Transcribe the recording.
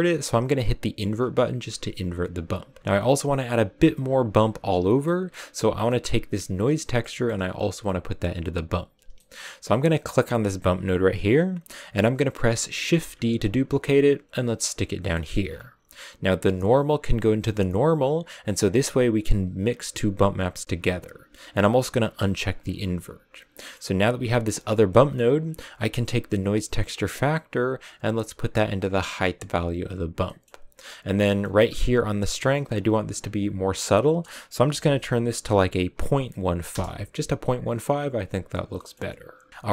it, so I'm going to hit the invert button just to invert the bump. Now I also want to add a bit more bump all over, so I want to take this noise texture and I also want to put that into the bump. So I'm going to click on this bump node right here, and I'm going to press Shift D to duplicate it, and let's stick it down here. Now the normal can go into the normal, and so this way we can mix two bump maps together. And I'm also going to uncheck the invert. So now that we have this other bump node, I can take the noise texture factor and let's put that into the height value of the bump. And then right here on the strength, I do want this to be more subtle. So I'm just going to turn this to like a 0.15, just a 0.15. I think that looks better.